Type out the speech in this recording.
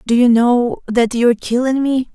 Do you know that you're killing me?